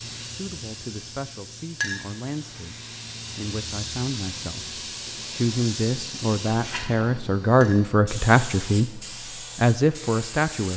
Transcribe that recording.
suitable to the special season or landscape in which I found myself. Choosing this or that terrace or garden for a catastrophe, as if for a statuary.